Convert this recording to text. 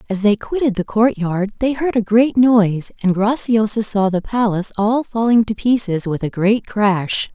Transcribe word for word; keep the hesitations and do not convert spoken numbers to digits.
As they quitted the courtyard, they heard a great noise, and Graciosa saw the palace all falling to pieces with a great crash.